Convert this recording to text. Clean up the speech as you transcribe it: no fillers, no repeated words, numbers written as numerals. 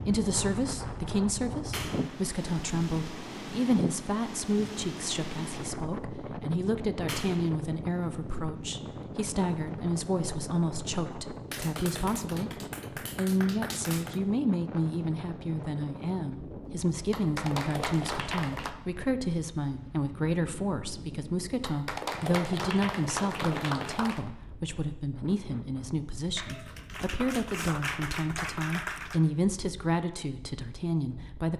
Into the service? The king's service? Mousqueton trembled. Even his fat, smooth cheeks shook as he spoke, and he looked at D'Artagnan with an air of reproach. He staggered, and his voice was almost choked. Happy as possible. And yet, sir, you may make me even happier than I am. His misgivings in regard to Mousqueton recurred to his mind, and with greater force, because Mousqueton, though he did not himself wait on the table, which would have been beneath him in his new position, appeared at the door from time to time, and evinced his gratitude to D'Artagnan by the